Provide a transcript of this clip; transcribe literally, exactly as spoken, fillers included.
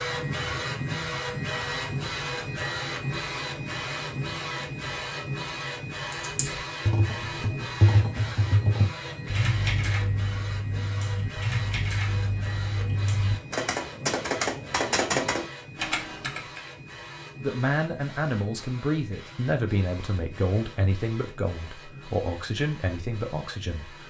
That man and animals can breathe it. Never been able to make gold anything but gold, or oxygen anything but oxygen,